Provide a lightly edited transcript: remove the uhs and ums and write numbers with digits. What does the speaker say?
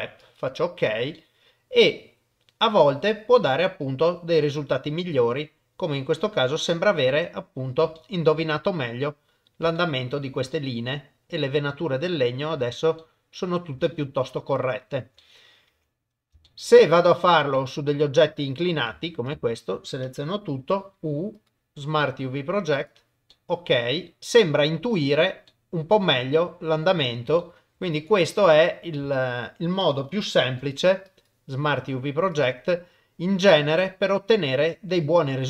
faccio ok e a volte può dare appunto dei risultati migliori, come in questo caso sembra avere appunto indovinato meglio l'andamento di queste linee e le venature del legno adesso sono tutte piuttosto corrette. Se vado a farlo su degli oggetti inclinati come questo, seleziono tutto, Smart UV Project, ok, sembra intuire un po' meglio l'andamento, quindi questo è il modo più semplice, Smart UV Project, in genere per ottenere dei buoni risultati.